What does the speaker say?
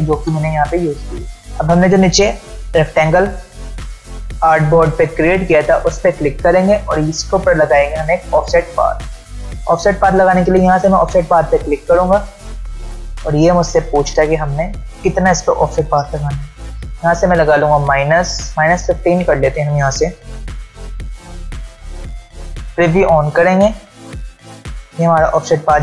जो कि मैंने यहाँ पे यूज की। अब हमने जो नीचे रेक्टेंगल आर्टबोर्ड पे क्रिएट किया था उस पर क्लिक करेंगे और इसके ऊपर लगाएंगे हम एक ऑफसेट पाथ। ऑफसेट पाथ लगाने के लिए यहाँ से मैं ऑफसेट पाथ पे क्लिक करूंगा और ये मुझसे पूछता है कि हमने कितना इस पर ऑफसेट पाथ लगाना है। यहाँ से मैं लगा लूंगा -15 कर लेते हैं हम यहाँ से। प्रीव्यू ऑन करेंगे, ये हमारा ऑफसेट पाथ